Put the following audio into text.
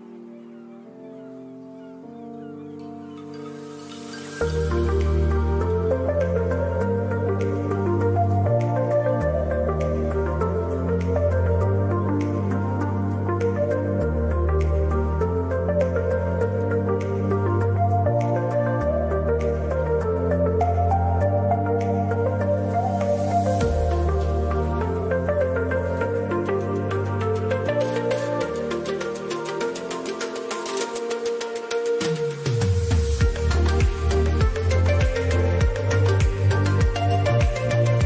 (no speech)